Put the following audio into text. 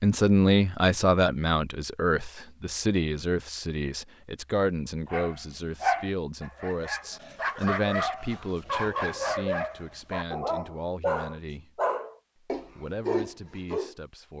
And suddenly I saw that mount as earth, the city as earth's cities, its gardens and groves as earth's fields and forests, and the vanished people of Cherkis seemed to expand into all humanity. Whatever is to be steps forward.